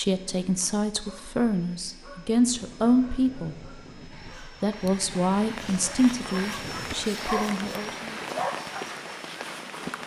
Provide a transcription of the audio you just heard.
She had taken sides with foreigners against her own people. That was why, instinctively, she had put on her own.